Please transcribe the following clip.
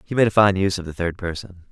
He made a fine use of the third person.